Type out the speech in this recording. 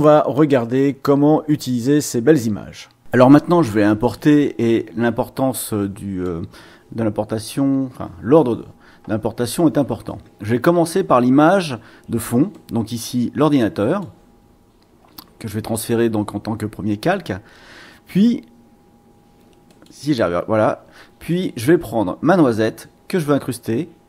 On va regarder comment utiliser ces belles images. Alors maintenant, je vais importer et l'importance de l'importation, enfin l'ordre d'importation est important. Je vais commencer par l'image de fond, donc ici l'ordinateur, que je vais transférer donc en tant que premier calque. Puis, si j'arrive, voilà. Puis je vais prendre ma noisette que je veux incruster